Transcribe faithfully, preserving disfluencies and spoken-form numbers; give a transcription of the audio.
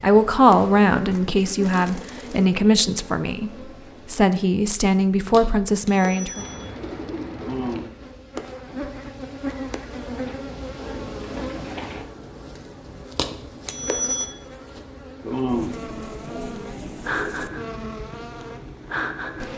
"I will call round in case you have any commissions for me," said he, standing before Princess Mary and her.